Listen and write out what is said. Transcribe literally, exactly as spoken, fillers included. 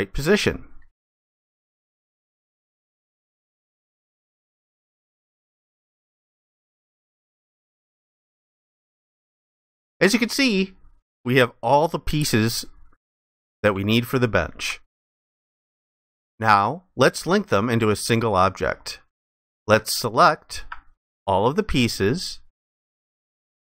position. As you can see, we have all the pieces that we need for the bench. Now, let's link them into a single object. Let's select all of the pieces